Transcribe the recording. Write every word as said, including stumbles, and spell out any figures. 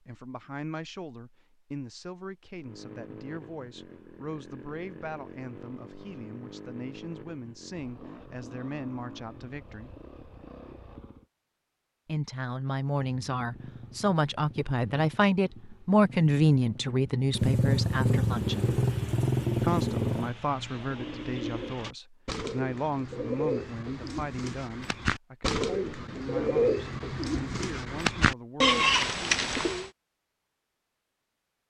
and from behind my shoulder, in the silvery cadence of that dear voice, rose the brave battle anthem of Helium which the nation's women sing as their men march out to victory. In town, my mornings are so much occupied that I find it more convenient to read the newspapers after luncheon. Constantly, my thoughts reverted to Dej outdoors, and I longed for the moment when, the fighting done, I could hold her in my arms and hear once more the words